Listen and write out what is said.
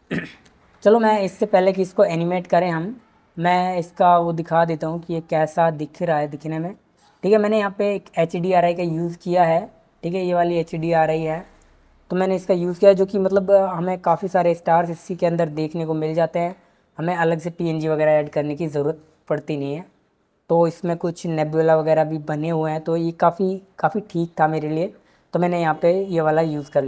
चलो मैं इससे पहले कि इसको एनिमेट करें मैं इसका वो दिखा देता हूँ कि ये कैसा दिख रहा है दिखने में। ठीक है, मैंने यहाँ पे एक HDRI का यूज़ किया है। ठीक है, ये वाली HDRI है, तो मैंने इसका यूज़ किया है, जो कि मतलब हमें काफ़ी सारे स्टार्स इसी के अंदर देखने को मिल जाते हैं, हमें अलग से PNG वगैरह ऐड करने की ज़रूरत पड़ती नहीं है। तो इसमें कुछ नेबुला वगैरह भी बने हुए हैं, तो ये काफ़ी ठीक था मेरे लिए, तो मैंने यहाँ पे ये वाला यूज़ कर लिया।